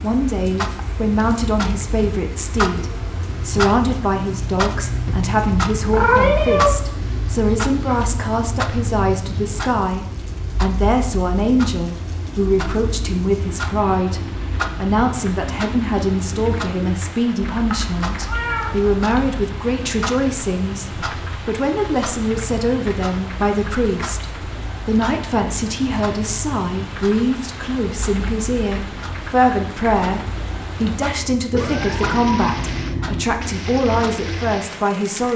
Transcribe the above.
One day, when mounted on his favourite steed, surrounded by his dogs and having his hawk on fist, Sir Isumbras cast up his eyes to the sky, and there saw an angel, who reproached him with his pride, announcing that heaven had in store for him a speedy punishment. They were married with great rejoicings, but when the blessing was said over them by the priest, the knight fancied he heard a sigh breathed close in his ear. Fervent prayer, he dashed into the thick of the combat, attracting all eyes at first by his sorrow